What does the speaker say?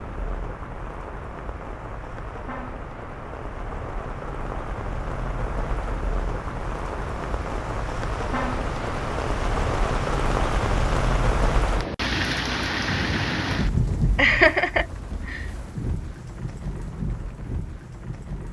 (no speech)